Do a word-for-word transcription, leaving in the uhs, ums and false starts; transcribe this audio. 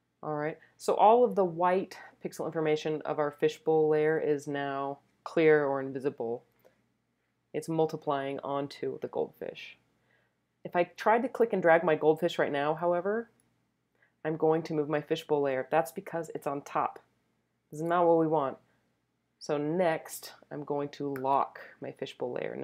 All right, so all of the white pixel information of our fishbowl layer is now clear or invisible. It's multiplying onto the goldfish. If I tried to click and drag my goldfish right now, however, I'm going to move my fishbowl layer. That's because it's on top. This is not what we want. So next, I'm going to lock my fishbowl layer.